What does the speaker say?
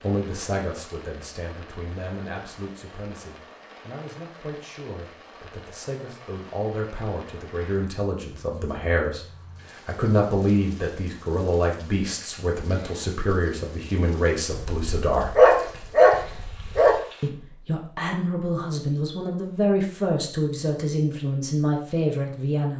Only the Sagoths would then stand between them and absolute supremacy, and I was not quite sure but that the Sagoths owed all their power to the greater intelligence of the Mahars. I could not believe that these gorilla-like beasts were the mental superiors of the human race of Pellucidar. Your admirable husband was one of the very first to exert his influence in my favor at Vienna.